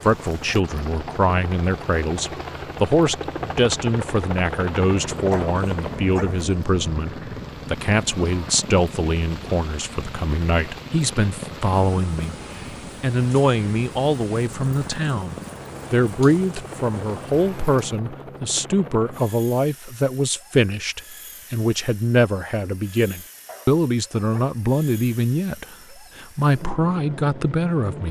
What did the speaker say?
Fretful children were crying in their cradles. The horse destined for the knacker dozed forlorn in the field of his imprisonment. The cats waited stealthily in corners for the coming night. "He's been following me and annoying me all the way from the town." There breathed from her whole person the stupor of a life that was finished and which had never had a beginning. Abilities that are not blunted even yet. My pride got the better of me.